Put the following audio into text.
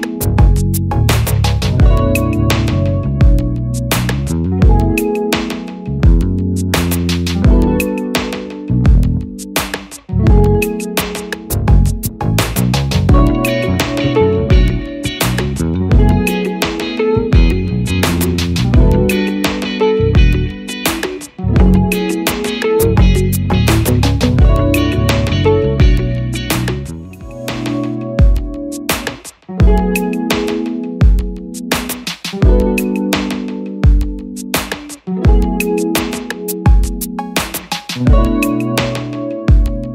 (no speech)